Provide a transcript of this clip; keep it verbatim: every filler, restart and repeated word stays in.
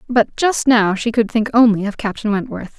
But just now she could think only of Captain Wentworth.